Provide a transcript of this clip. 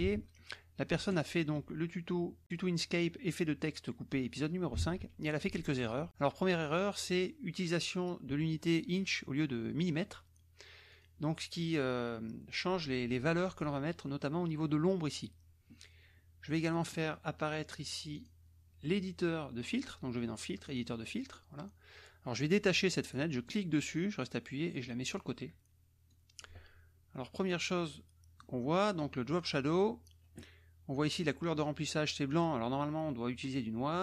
Et la personne a fait donc le tuto Inkscape, effet de texte coupé, épisode numéro 5, et elle a fait quelques erreurs. Alors première erreur, c'est utilisation de l'unité inch au lieu de millimètre, donc ce qui change les valeurs que l'on va mettre, notamment au niveau de l'ombre ici. Je vais également faire apparaître ici l'éditeur de filtre, donc je vais dans filtre, éditeur de filtre, voilà. Alors je vais détacher cette fenêtre, je clique dessus, je reste appuyé et je la mets sur le côté. Alors première chose qu'on voit, donc le drop shadow, on voit ici la couleur de remplissage c'est blanc, alors normalement on doit utiliser du noir.